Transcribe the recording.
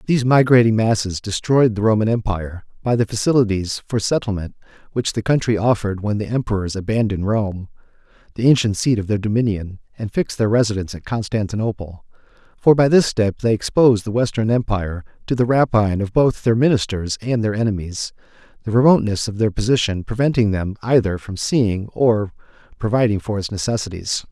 These migrating masses destroyed the Roman Empire by the facilities for settlement which the country offered when the emperors abandoned Rome, the ancient seat of their dominion, and fixed their residence at Constantinople. For by this step they exposed the Western Empire to the rapine of both their ministers and their enemies, the remoteness of their position preventing them either from seeing or providing for its necessities.